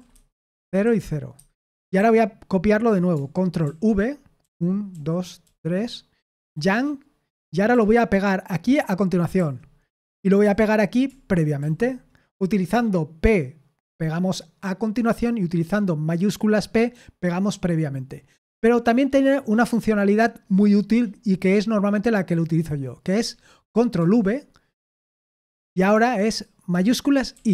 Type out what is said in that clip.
0 y 0. Y ahora voy a copiarlo de nuevo. Control V. 1, 2, 3. Yang. Y ahora lo voy a pegar aquí a continuación. Y lo voy a pegar aquí previamente. Utilizando P pegamos a continuación y utilizando mayúsculas P pegamos previamente. Pero también tiene una funcionalidad muy útil y que es normalmente la que lo utilizo yo, que es Control V y ahora es mayúsculas I.